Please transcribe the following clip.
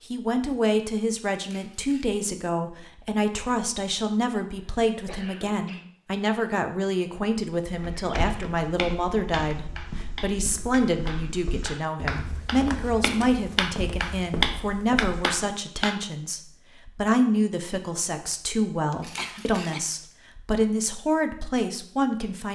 He went away to his regiment 2 days ago, and I trust I shall never be plagued with him again. I never got really acquainted with him until after my little mother died, but he's splendid when you do get to know him. Many girls might have been taken in, for never were such attentions, but I knew the fickle sex too well. Idleness. But in this horrid place one can find